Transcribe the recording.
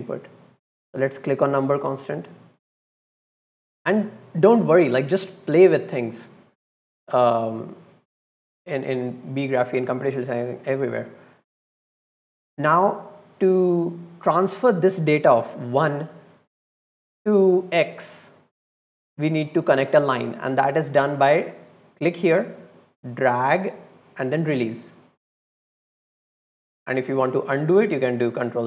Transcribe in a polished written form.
input. So let's click on number constant. And don't worry, like just play with things in bgraphy and computational design everywhere. Now to transfer this data of 1 to x, we need to connect a line, and that is done by click here, drag and then release. And if you want to undo it, you can do Ctrl